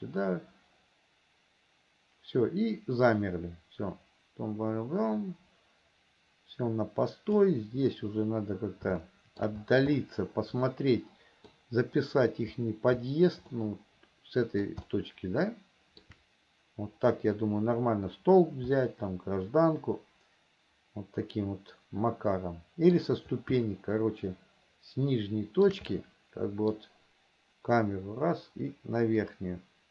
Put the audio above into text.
сюда. Все, и замерли. Все. Все на постой. Здесь уже надо как-то отдалиться, посмотреть, записать их подъезд. Ну, с этой точки, да? Вот так, я думаю, нормально столб взять, там гражданку. Вот таким вот макаром. Или со ступени, короче, с нижней точки, как бы вот камеру раз и на верхнюю.